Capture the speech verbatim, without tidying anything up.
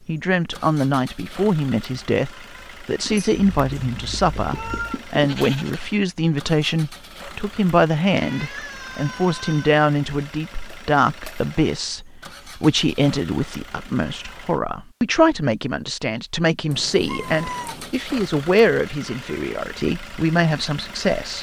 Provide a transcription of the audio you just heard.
He dreamt on the night before he met his death that Caesar invited him to supper, and when he refused the invitation, took him by the hand and forced him down into a deep, dark abyss, which he entered with the utmost horror. We try to make him understand, to make him see, and if he is aware of his inferiority, we may have some success.